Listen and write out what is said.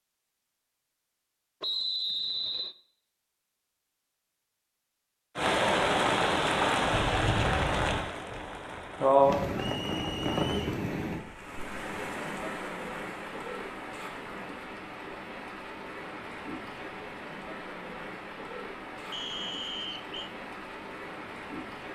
Ciao.